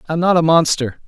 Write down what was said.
I'm not a monster.